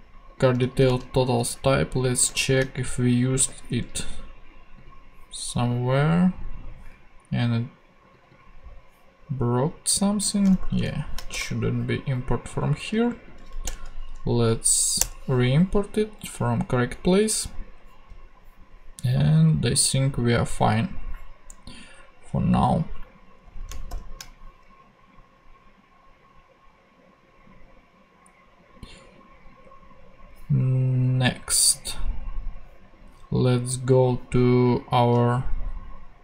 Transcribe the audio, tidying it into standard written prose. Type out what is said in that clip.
Card detail totals type. Let's check if we used it somewhere and it broke something. Yeah, it shouldn't be import from here. Let's re-import it from correct place, and I think we are fine for now. Next, let's go to our